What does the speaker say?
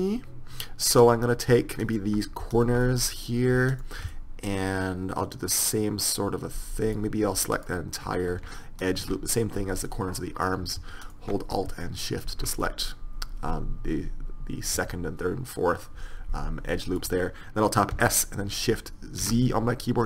So I'm going to take maybe these corners here, and I'll do the same sort of a thing. Maybe I'll select that entire edge loop, the same thing as the corners of the arms. Hold Alt and Shift to select the second and third and fourth edge loops there. Then I'll tap S and then Shift Z on my keyboard